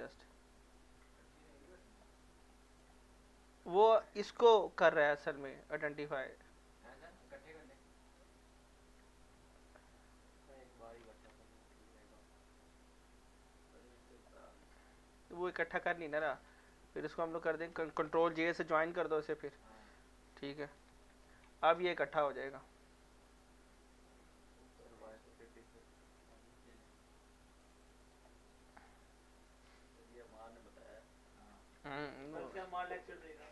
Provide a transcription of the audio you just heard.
वो इसको कर रहा है असल में आइडेंटिफाई। वो इकट्ठा कर नहीं ना रहा, फिर इसको हम लोग कर देंगे कंट्रोल जे से ज्वाइन कर दो इसे फिर, ठीक है। अब ये इकट्ठा हो जाएगा।